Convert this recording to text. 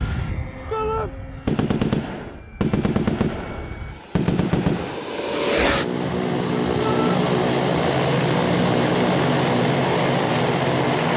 Philip!